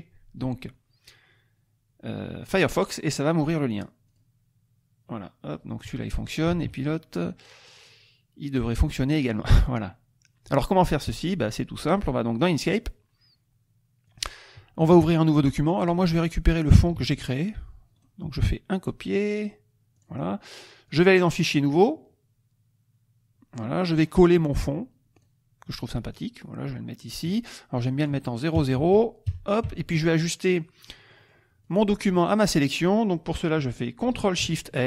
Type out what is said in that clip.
donc Firefox et ça va m'ouvrir le lien. Voilà, hop, donc celui-là il fonctionne et puis l'autre il devrait fonctionner également. Voilà. Alors comment faire ceci? C'est tout simple, on va donc dans Inkscape, on va ouvrir un nouveau document. Alors moi je vais récupérer le fond que j'ai créé, donc je fais un copier, voilà, je vais aller dans Fichier nouveau, voilà, je vais coller mon fond, que je trouve sympathique, voilà, je vais le mettre ici, alors j'aime bien le mettre en 0,0, hop, et puis je vais ajuster mon document à ma sélection, donc pour cela je fais CTRL-SHIFT-R,